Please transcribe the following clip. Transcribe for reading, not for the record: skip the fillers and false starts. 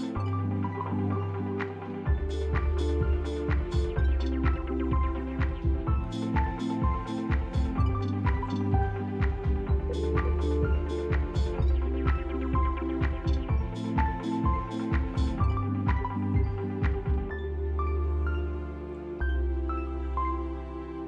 (no speech)